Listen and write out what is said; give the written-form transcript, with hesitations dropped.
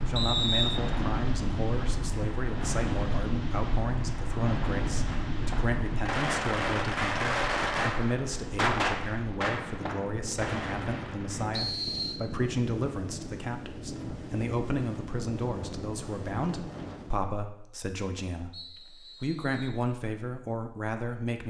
Shall not the manifold crimes and horrors of slavery excite more ardent outpourings of the throne of grace to grant repentance to our guilty people, and permit us to aid in preparing the way for the glorious second advent of the Messiah by preaching deliverance to the captives and the opening of the prison doors to those who are bound? Papa, said Georgiana, will you grant me one favor, or rather make me